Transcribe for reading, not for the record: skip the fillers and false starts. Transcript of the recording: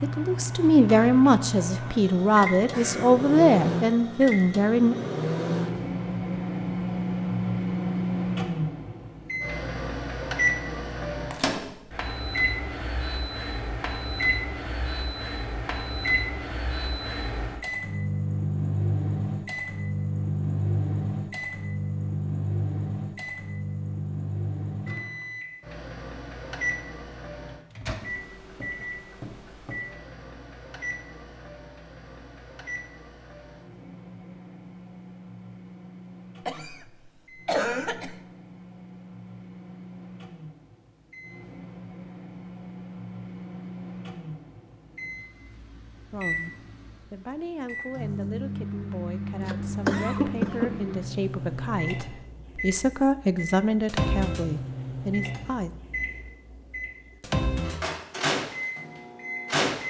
It looks to me very much as if Peter Rabbit is over there and feeling very... The bunny uncle and the little kitten boy cut out some red paper in the shape of a kite. Isaka examined it carefully, and his eyes...